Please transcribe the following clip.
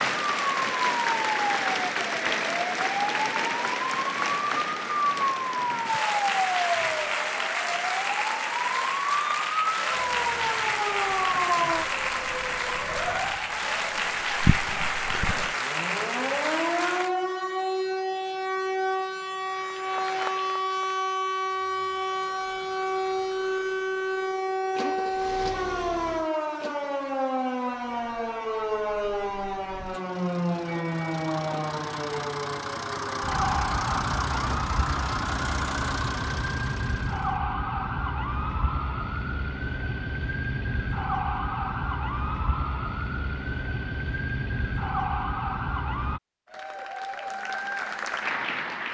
(no speech)